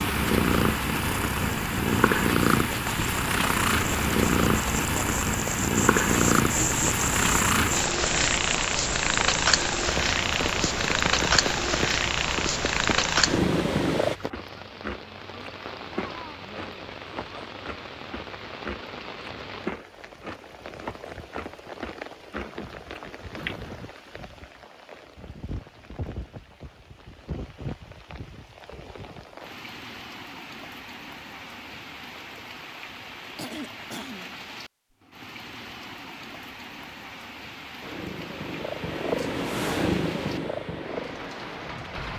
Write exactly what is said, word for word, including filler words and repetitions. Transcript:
(no speech)